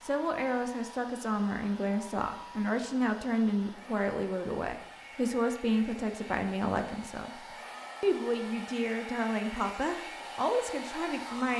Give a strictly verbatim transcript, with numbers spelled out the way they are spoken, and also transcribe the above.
Several arrows had struck his armor, and Glenn saw. An urchin now turned and quietly rode away, his horse being protected by a male like himself. "Do what you dear, darling Papa. Always contriving for my